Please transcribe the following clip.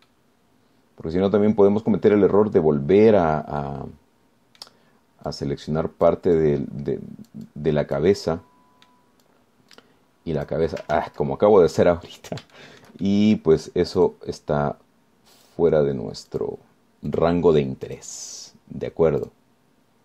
Porque si no también podemos cometer el error de volver a seleccionar parte de la cabeza. Y la cabeza, como acabo de hacer ahorita. Y pues eso está fuera de nuestro rango de interés. ¿De acuerdo?